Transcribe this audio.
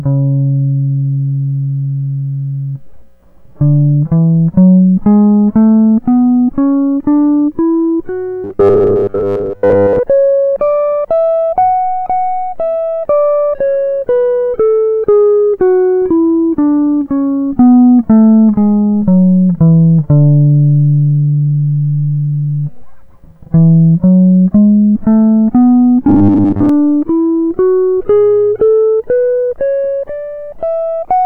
(no speech)